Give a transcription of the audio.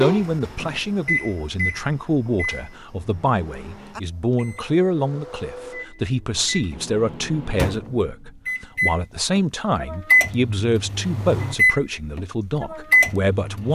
Only when the plashing of the oars in the tranquil water of the byway is borne clear along the cliff that he perceives there are two pairs at work, while at the same time he observes two boats approaching the little dock, where but one